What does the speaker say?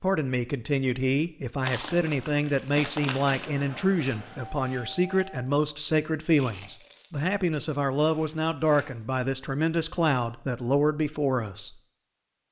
"Pardon me," continued he, "if I have said anything that may seem like an intrusion upon your secret and most sacred feelings." The happiness of our love was now darkened by this tremendous cloud that lowered before us.